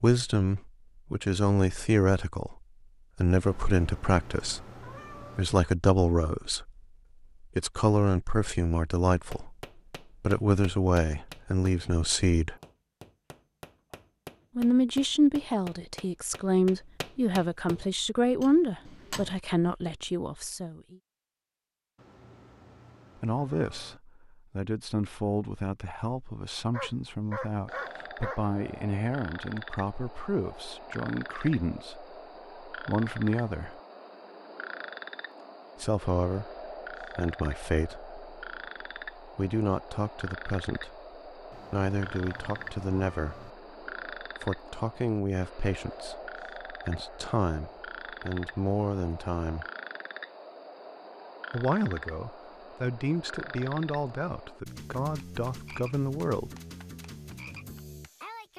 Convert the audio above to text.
Wisdom, which is only theoretical and never put into practice, is like a double rose. Its color and perfume are delightful, but it withers away and leaves no seed. When the magician beheld it, he exclaimed, "You have accomplished a great wonder, but I cannot let you off so easily." And all this thou didst unfold without the help of assumptions from without, but by inherent and proper proofs, drawing credence one from the other. Self, however, and my fate, we do not talk to the present, neither do we talk to the never. For talking we have patience, and time, and more than time. A while ago, thou deem'st it beyond all doubt that God doth govern the world.